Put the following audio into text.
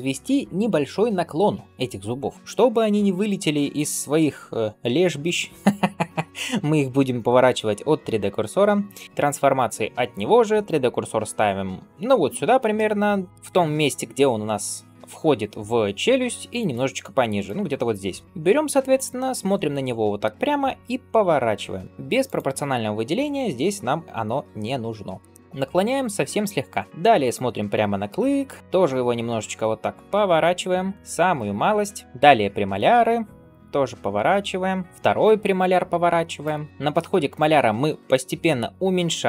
ввести небольшой наклон этих зубов, чтобы они не вылетели из своих лежбищ. Мы их будем поворачивать от 3D курсора, трансформации от него же, 3D курсор ставим, ну вот сюда примерно, в том месте, где он у нас входит в челюсть, и немножечко пониже, ну где-то вот здесь. Берем, соответственно, смотрим на него вот так прямо и поворачиваем. Без пропорционального выделения здесь нам оно не нужно. Наклоняем совсем слегка. Далее смотрим прямо на клык, тоже его немножечко вот так поворачиваем, самую малость. Далее премоляры. Тоже поворачиваем. Второй премоляр поворачиваем. На подходе к молярам мы постепенно уменьшаем